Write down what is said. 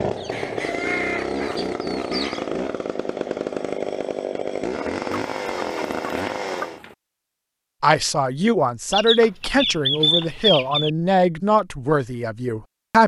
I saw you on Saturday cantering over the hill on a nag not worthy of you.